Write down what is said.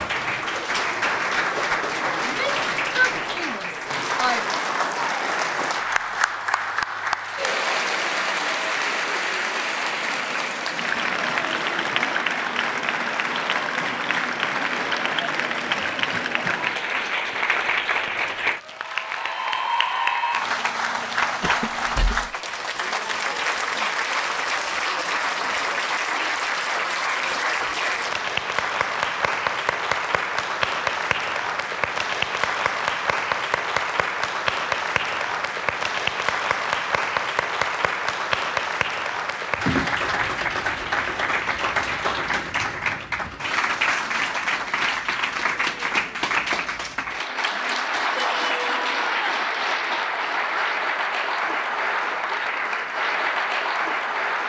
(no speech)